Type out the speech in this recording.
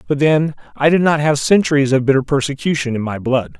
But then I did not have centuries of bitter persecution in my blood.